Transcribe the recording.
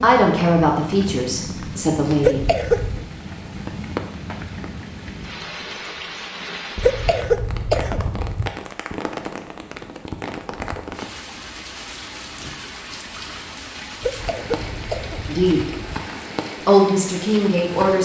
I don't care about the features, said the lady. D. Old Mr. King gave orders